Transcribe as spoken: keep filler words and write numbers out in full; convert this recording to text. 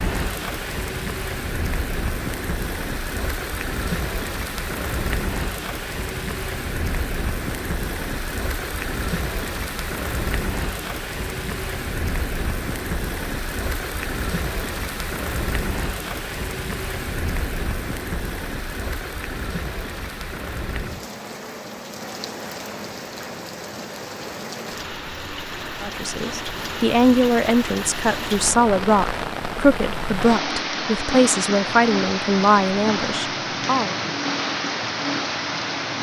The angular entrance cut through solid rock, crooked, abrupt, with places where fighting men can lie in ambush, all